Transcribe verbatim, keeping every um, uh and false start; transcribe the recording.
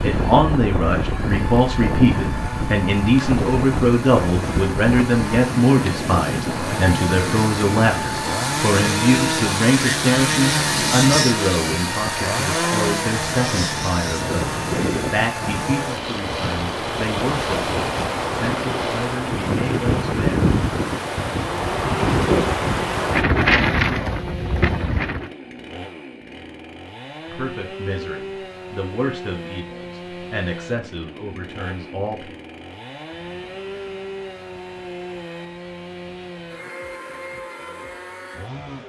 If on they rushed, repulse repeated, an indecent overthrow doubled would render them yet more despised, and to their foes a laughter. For in views of rank astonishment, another row imparted to disclose their second fire of earth. That defeated for the time, they were fulfilled, and for pleasure we may elsewhere. Perfect misery, the worst of evils, and excessive overturns all people.